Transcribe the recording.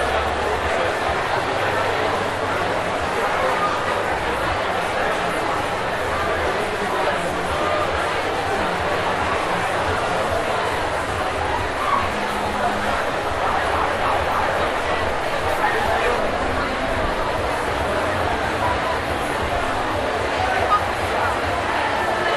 (no speech)